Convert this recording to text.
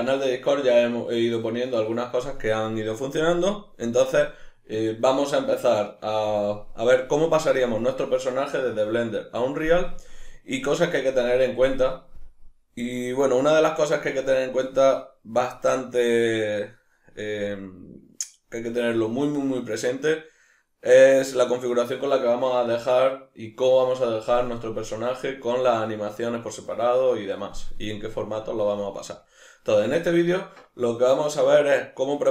En el canal de Discord ya hemos ido poniendo algunas cosas que han ido funcionando, entonces vamos a empezar a ver cómo pasaríamos nuestro personaje desde Blender a Unreal y cosas que hay que tener en cuenta. Y bueno, una de las cosas que hay que tener en cuenta bastante, que hay que tenerlo muy presente, es la configuración con la que vamos a dejar y cómo vamos a dejar nuestro personaje con las animaciones por separado y demás, y en qué formato lo vamos a pasar. Entonces, en este vídeo lo que vamos a ver es cómo preparar